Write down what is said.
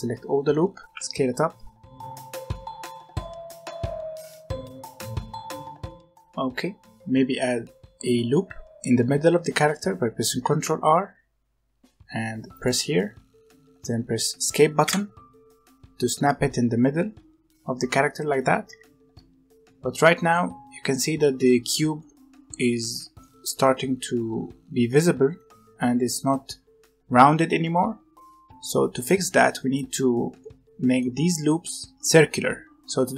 select all the loop, scale it up. Okay, maybe add a loop in the middle of the character by pressing Ctrl R and press here, then press escape button to snap it in the middle of the character like that. But right now you can see that the cube is starting to be visible and it's not rounded anymore. So to fix that, we need to make these loops circular. So to